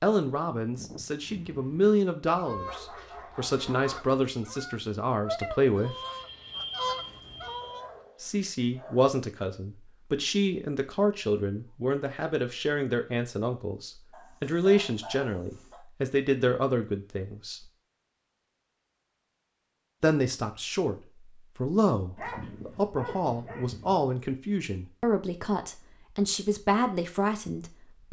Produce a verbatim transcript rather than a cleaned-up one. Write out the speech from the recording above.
Ellen Robbins said she'd give a million of dollars for such nice brothers and sisters as ours to play with. Cece wasn't a cousin, but she and the Carr children were in the habit of sharing their aunts and uncles, and relations generally, as they did their other good things. Then they stopped short, for lo! the upper hall was all in confusion. Terribly cut, and she was badly frightened.